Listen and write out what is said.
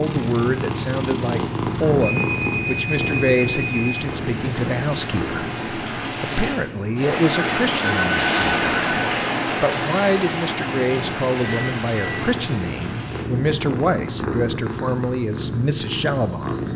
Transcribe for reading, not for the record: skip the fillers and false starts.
the word that sounded like Olin, which Mr. Graves had used in speaking to the housekeeper. Apparently, it was a Christian name of some kind. But why did Mr. Graves call the woman by her Christian name when Mr. Weiss addressed her formally as Mrs. Schallibaum?